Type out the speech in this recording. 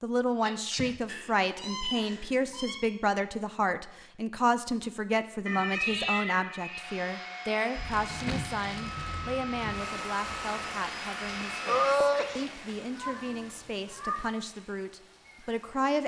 The little one's shriek of fright and pain pierced his big brother to the heart and caused him to forget for the moment his own abject fear. There, crouched in the sun, lay a man with a black felt hat covering his face. Leaped the intervening space to punish the brute, but a cry of